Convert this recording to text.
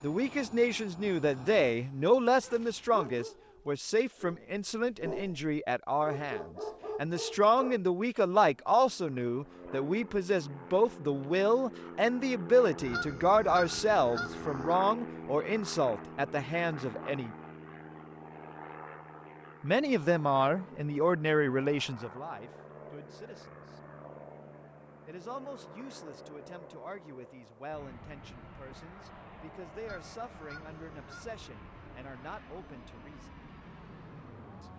The weakest nations knew that they, no less than the strongest, were safe from insult and injury at our hands, and the strong and the weak alike also knew that we possessed both the will and the ability to guard ourselves from wrong or insult at the hands of any. Many of them are, in the ordinary relations of life, good citizens. It is almost useless to attempt to argue with these well-intentioned persons, because they are suffering under an obsession and are not open to reason.